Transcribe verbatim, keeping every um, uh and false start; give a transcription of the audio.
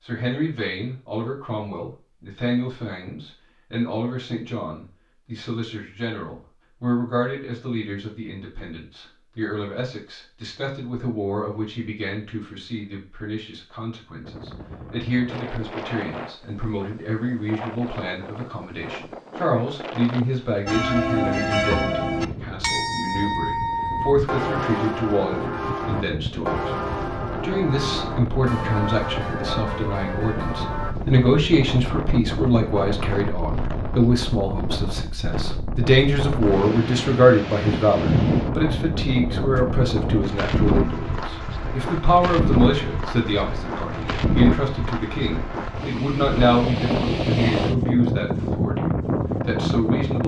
Sir Henry Vane, Oliver Cromwell, Nathaniel Fynes, and Oliver Saint John, the Solicitor General, were regarded as the leaders of the Independents. The Earl of Essex, disgusted with a war of which he began to foresee the pernicious consequences, adhered to the Presbyterians and promoted every reasonable plan of accommodation. Charles, leaving his baggage and cannon in Devonton, a castle near Newbury, forthwith retreated to Wallingford and thence to Oxford. During this important transaction with the self-denying ordinance, the negotiations for peace were likewise carried on, though with small hopes of success. The dangers of war were disregarded by his valour, but its fatigues were oppressive to his natural endurance. If the power of the militia, said the opposite party, be entrusted to the king, it would not now be difficult for him to abuse that authority, that so reasonable